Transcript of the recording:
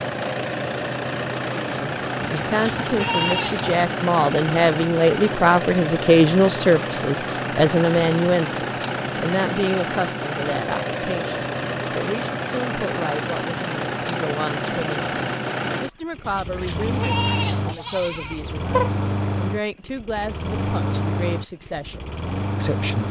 The consequence of Mr. Jack Malden having lately proffered his occasional services as an amanuensis, and not being accustomed to that occupation, but we should soon put right what was amiss and go on swimming. Mr. Micawber resumed his seat on the close of these remarks, and drank 2 glasses of punch in grave succession.